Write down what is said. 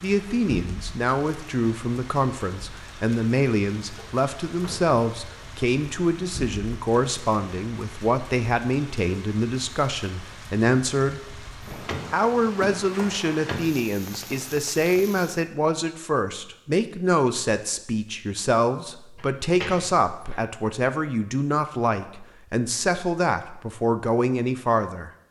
The Athenians now withdrew from the conference, and the Melians, left to themselves, came to a decision corresponding with what they had maintained in the discussion, and answered, "Our resolution, Athenians, is the same as it was at first. Make no set speech yourselves, but take us up at whatever you do not like, and settle that before going any farther."